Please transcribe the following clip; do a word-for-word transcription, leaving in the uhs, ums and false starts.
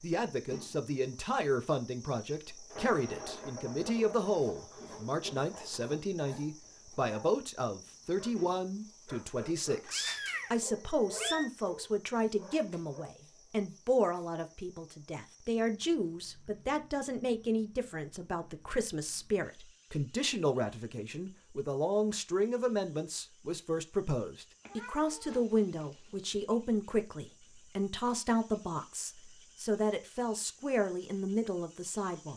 The advocates of the entire funding project carried it in Committee of the Whole, March ninth, seventeen ninety, by a vote of thirty-one to twenty-six. I suppose some folks would try to give them away and bore a lot of people to death. They are Jews, but that doesn't make any difference about the Christmas spirit. Conditional ratification, with a long string of amendments, was first proposed. He crossed to the window, which he opened quickly, and tossed out the box, so that it fell squarely in the middle of the sidewalk.